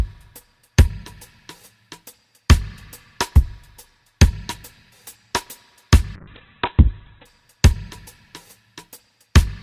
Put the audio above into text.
(no speech)